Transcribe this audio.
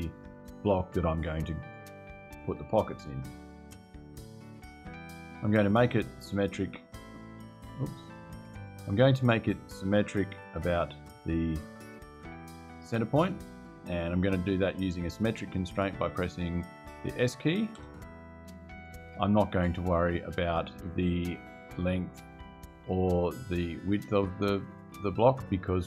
block that I'm going to put the pockets in. I'm going to make it symmetric. Oops. I'm going to make it symmetric about the center point, and I'm going to do that using a symmetric constraint by pressing the S key. I'm not going to worry about the length or the width of the block because